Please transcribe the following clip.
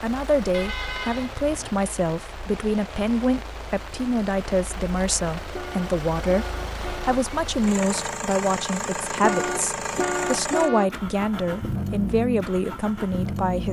Another day, having placed myself between a penguin, Peptinoditis demersa, and the water, I was much amused by watching its habits. The snow-white gander, invariably accompanied by his